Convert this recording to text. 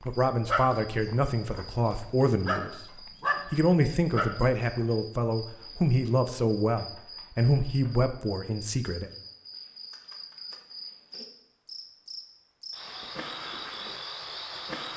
But Robin's father cared nothing for the cloth or the mules. He could only think of the bright, happy little fellow whom he loved so well, and whom he wept for in secret.